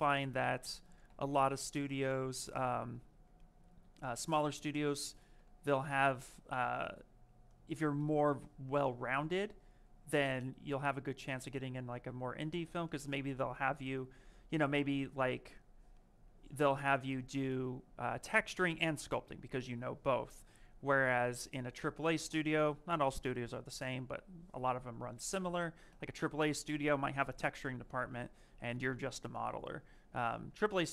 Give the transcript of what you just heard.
find that a lot of studios, smaller studios, they'll have, if you're more well-rounded, then you'll have a good chance of getting in like a more indie film, because maybe they'll have you, maybe like they'll have you do texturing and sculpting because you know both. Whereas in a AAA studio, not all studios are the same, but a lot of them run similar. Like a AAA studio might have a texturing department and you're just a modeler. AAA